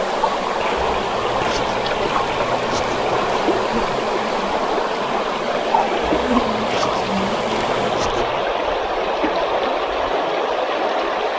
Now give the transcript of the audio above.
(no speech)